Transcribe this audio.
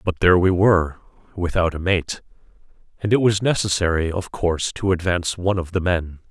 But there we were, without a mate, and it was necessary, of course, to advance one of the men.